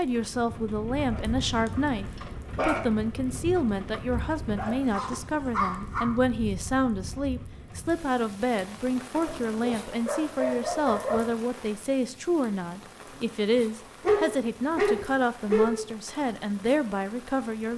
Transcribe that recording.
Hide yourself with a lamp and a sharp knife. Put them in concealment that your husband may not discover them. And when he is sound asleep, slip out of bed, bring forth your lamp, and see for yourself whether what they say is true or not. If it is, hesitate not to cut off the monster's head and thereby recover your